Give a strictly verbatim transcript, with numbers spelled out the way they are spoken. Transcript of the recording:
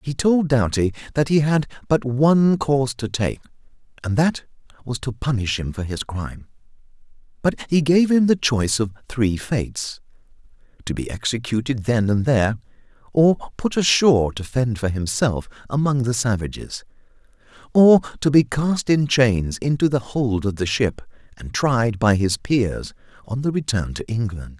He told Doughty that he had but one course to take, and that was to punish him for his crime. But he gave him the choice of three fates: to be executed then and there, or put ashore to fend for himself among the savages, or to be cast in chains into the hold of the ship and tried by his peers on the return to England.